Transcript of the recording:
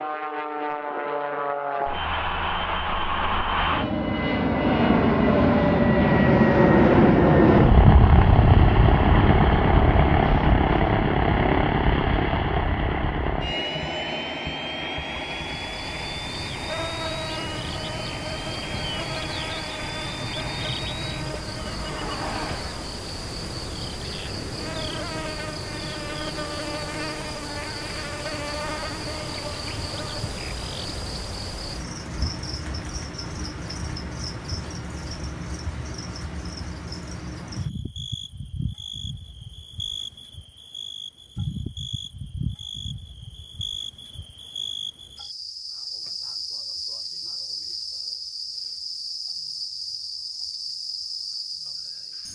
(no speech)